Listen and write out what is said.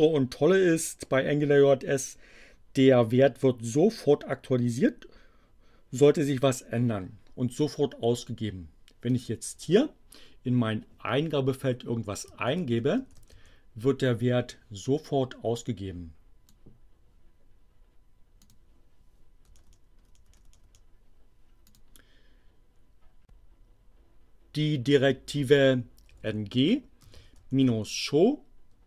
Und Tolle ist bei AngularJS, der Wert wird sofort aktualisiert, sollte sich was ändern und sofort ausgegeben. Wenn ich jetzt hier in mein Eingabefeld irgendwas eingebe, wird der Wert sofort ausgegeben. Die Direktive ng-show